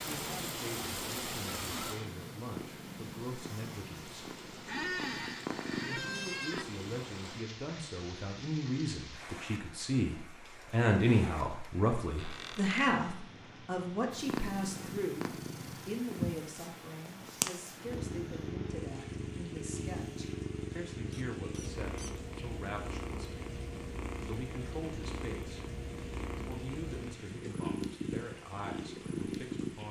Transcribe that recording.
Eradicate David Lunch for gross negligence. Lucy alleging he had done so without any reason that she could see, and anyhow, roughly, the half of what she passed through in the way of suffering has scarcely been hinted at in this sketch. Scarcely hear what was said, so ravishing was he. Though he controlled his face, for he knew that Mr. Higginbotham's ferret eyes were fixed upon